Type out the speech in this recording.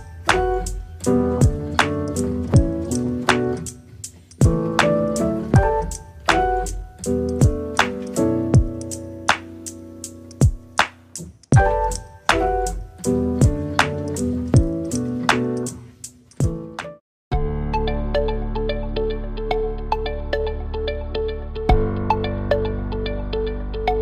(no speech)